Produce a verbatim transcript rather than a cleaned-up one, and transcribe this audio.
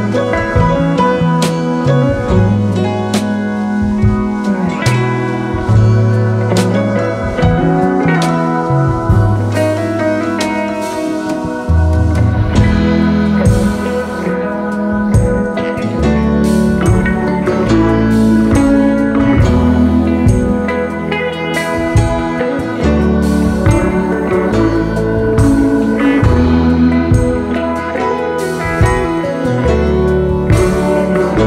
(no speech)